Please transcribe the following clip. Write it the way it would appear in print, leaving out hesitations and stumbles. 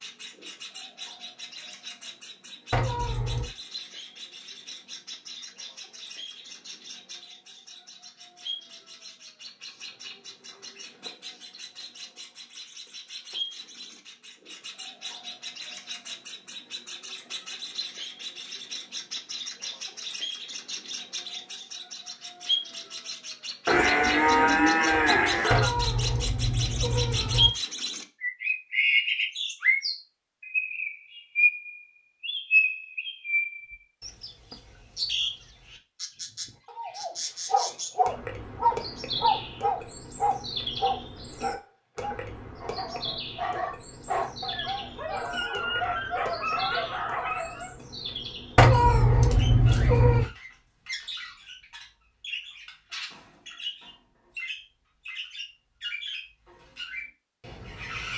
(no speech)